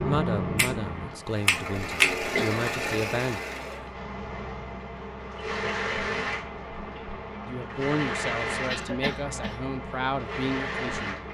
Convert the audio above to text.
Madam, madam, exclaimed Winter, your majesty abandoned. You have borne yourselves so as to make us at home proud of being your country.